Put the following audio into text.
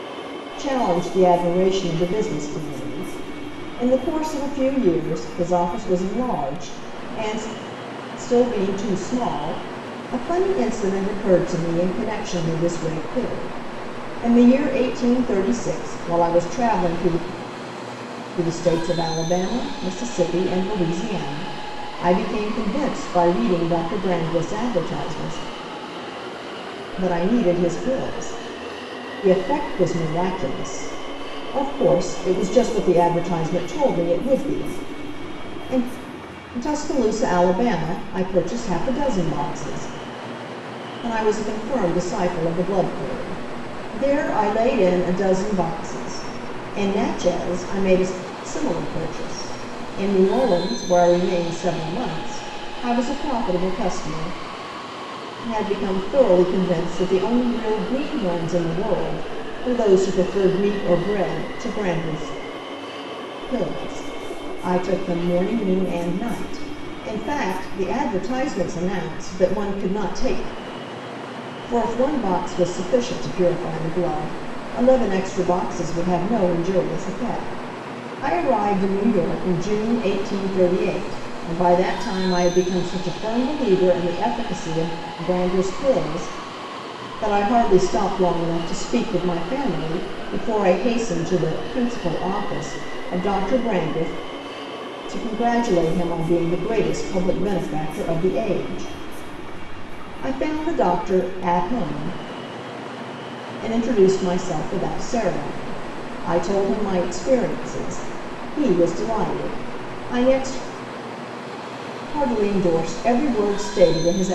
challenged the admiration of the business community. In the course of a few years, his office was enlarged, and, still being too small, a funny incident occurred to me in connection with this great pivot. In the year 1836, while I was traveling through the states of Alabama, Mississippi, and Louisiana, I became convinced by reading Dr. Brandreth's advertisements that I needed his pills. The effect was miraculous. Of course, it was just what the advertisement told me it would be. In Tuscaloosa, Alabama, I purchased half a dozen boxes, and I was a confirmed disciple of the blood code. There I laid in a dozen boxes. In Natchez, I made a similar purchase. In New Orleans, where I remained several months, I was a profitable customer and had become thoroughly convinced that the only real greenhorns in the world were those who preferred meat or bread to Brandreth's pills. I took them morning, noon, and night. In fact, the advertisements announced that one could not take them, for if one box was sufficient to purify the blood, 11 extra boxes would have no injurious effect. I arrived in New York in June 1838, and by that time I had become such a firm believer in the efficacy of Brandreth's pills that I hardly stopped long enough to speak with my family before I hastened to the principal office of Dr. Brandreth to congratulate him on being the greatest public benefactor of the age. I found the doctor at home and introduced myself without ceremony. I told him my experiences. He was delighted. I next heartily endorsed every word stated in his